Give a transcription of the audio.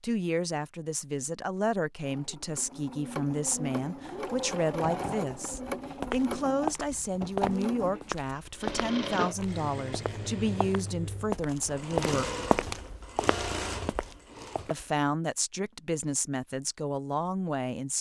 2 years after this visit, a letter came to Tuskegee from this man, which read like this: "Enclosed, I send you a New York draft for $10,000 to be used in furtherance of your work. I found that strict business methods go a long way in